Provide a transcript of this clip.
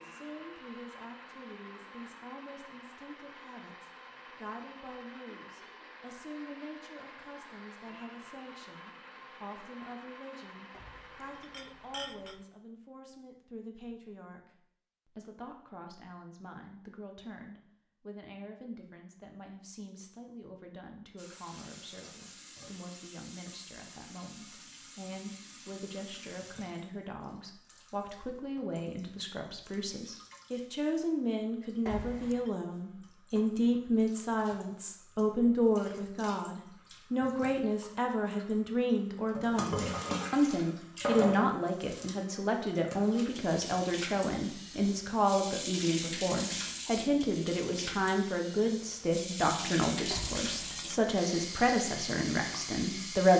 Soon through his activities, these almost instinctive habits, guided by rules, assume the nature of customs that have a sanction, often of religion, practically always of enforcement through the patriarch. As the thought crossed Alan's mind, the girl turned, with an air of indifference that might have seemed slightly overdone to a calmer observer than was the young minister at that moment, and, with a gesture of command to her dogs, walked quickly away into the scrub spruces. If chosen men could never be alone, in deep mid-silence, open-doored with God, no greatness ever had been dreamed or done. Hunting, he did not like it and had selected it only because Elder Trowen, in his call the evening before, had hinted that it was time for a good, stiff doctrinal discourse, such as his predecessor in Rexton, the Rev.